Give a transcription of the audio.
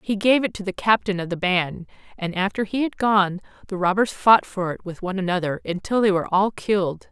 He gave it to the captain of the band, and after he had gone, the robbers fought for it with one another until they were all killed.